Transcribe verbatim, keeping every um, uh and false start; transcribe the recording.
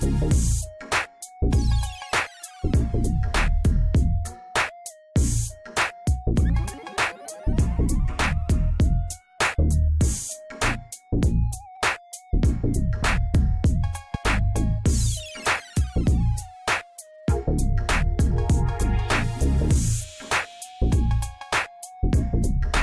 (no speech)